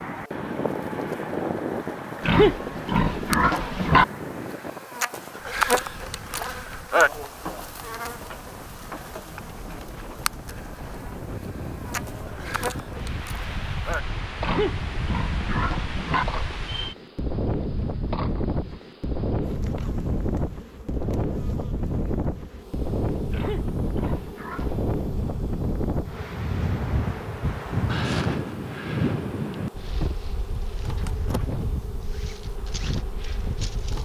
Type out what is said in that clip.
(no speech)